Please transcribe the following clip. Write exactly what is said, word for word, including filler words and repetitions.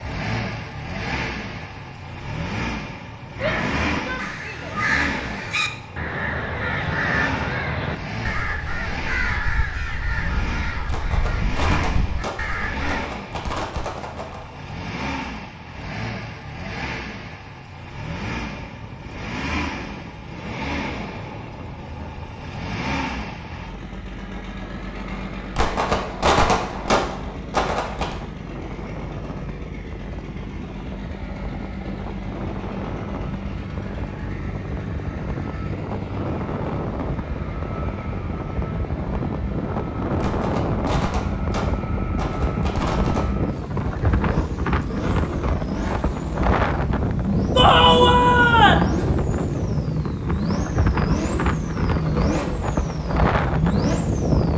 (no speech)